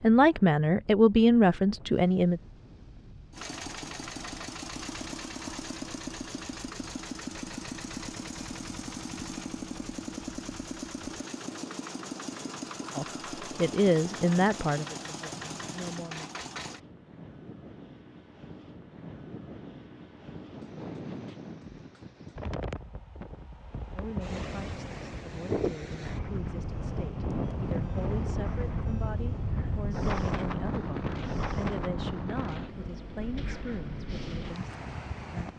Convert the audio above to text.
In like manner, it will be in reference to any image. It is in that part of it. No more. No remaining consciousness of what it is in that pre-existing state, either wholly separate from body or informing any other body, and that they should not, with his plain experience, which is